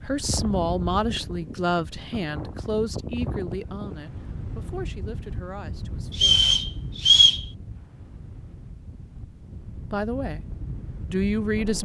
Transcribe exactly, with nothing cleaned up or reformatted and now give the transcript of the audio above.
Her small, modestly gloved hand closed eagerly on it before she lifted her eyes to his face. By the way, do you read as